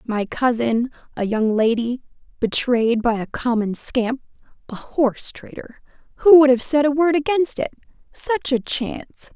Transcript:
My cousin, a young lady, betrayed by a common scamp, a horse trader. Who would have said a word against it? Such a chance.